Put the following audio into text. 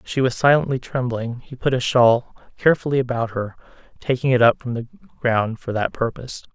She was silently trembling. He put a shawl carefully about her, taking it up from the ground for that purpose.